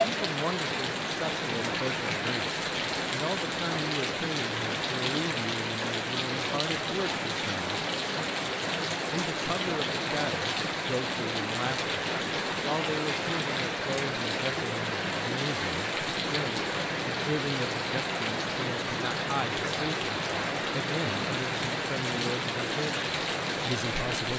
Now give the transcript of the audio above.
You were wonderfully successful in personal training, and all the time you were training her to relieve you when you were doing the hardest work for Santa. Under cover of the shadow, joking and laughing, while they were changing their clothes and decorating the manger, Granny, observing the dejection that Santa could not hide his face in, at length uttered some friendly words of encouragement. "It is impossible